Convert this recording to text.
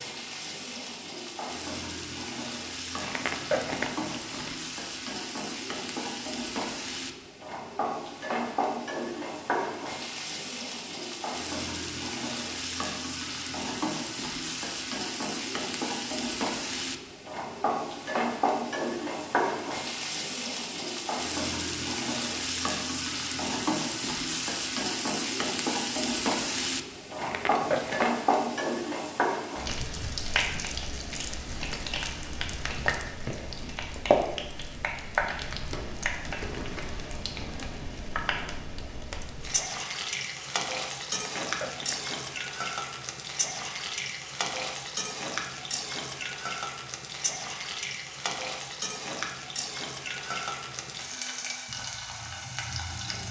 (no speech)